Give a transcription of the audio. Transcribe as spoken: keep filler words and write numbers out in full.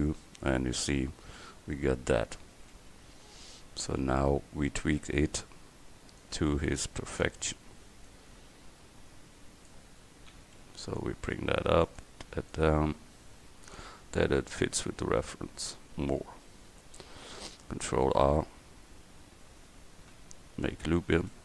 and you see we get that. So now we tweak it to his perfection. So we bring that up, that down, that it fits with the reference more. Control R, make loop in,